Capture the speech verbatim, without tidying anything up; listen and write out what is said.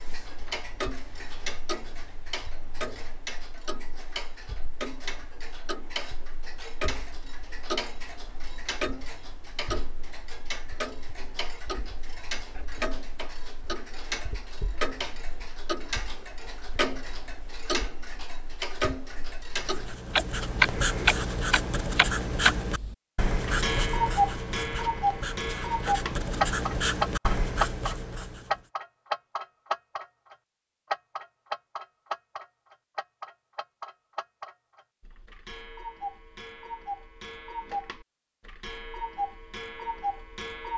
(no speech)